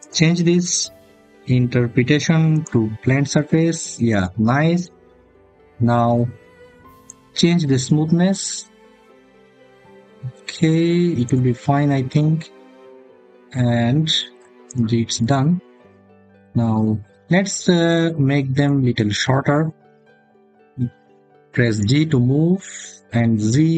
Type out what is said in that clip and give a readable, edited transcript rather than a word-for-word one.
Change this interpretation to blend surface. Yeah, nice. Now change the smoothness. Okay, it will be fine, I think. And it's done. Now let's make them little shorter. Press G to move and Z